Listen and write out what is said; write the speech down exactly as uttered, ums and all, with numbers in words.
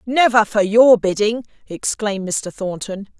"Never for your bidding!" exclaimed Mister Thornton.